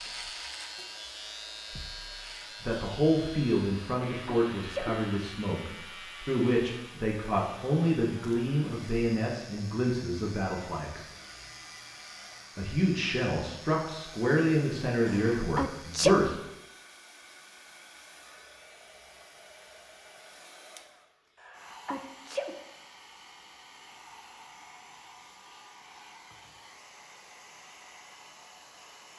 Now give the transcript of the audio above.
that the whole field in front of the fort was covered with smoke, through which they caught only the gleam of bayonets and glimpses of battle flags. A huge shell struck squarely in the center of the earthwork, burst.